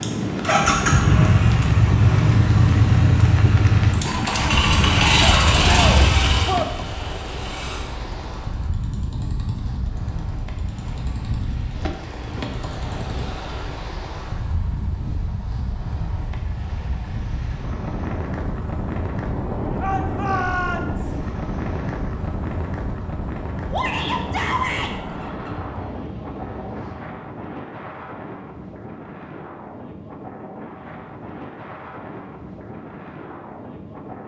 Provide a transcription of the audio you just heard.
(no speech)